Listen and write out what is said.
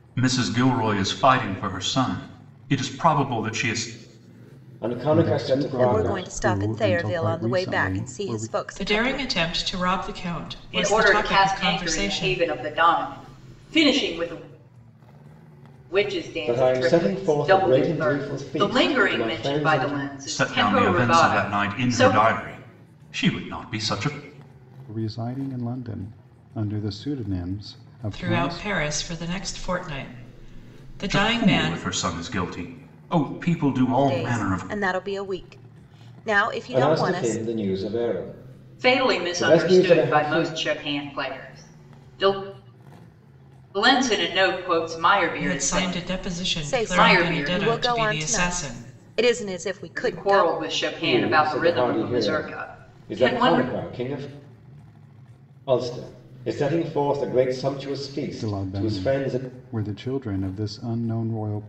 Mrs. Gilroy is fighting for her son. It is probable that she is... We're going to stop in Thayerville on the way back and see his folks. A daring attempt to rob the Count was the topic of conversation. In order to cast anchor in the haven of the Don, finishing with a witch's dance double the lingering mentioned by the lens is set down the events of that night in her diary. She would not be such a... Residing in London under the pseudonyms of... Throughout Paris for the next fortnight. The dying man... if her son is guilty. Oh, people do all manner of... And that'll be a week. Now, if you don't want us... the news of Aaron. Fatally misunderstood by most Chopin players. Lenz in a note quotes Meyerbeer. You had signed a deposition declaring Benedetto to be the assassin. It isn't as if we couldn't quarrel with Chopin about the rhythm of the mazurka. Is that Conrad, King of Ulster, is setting forth a great sumptuous feast to his friends at... were the children of this unknown royal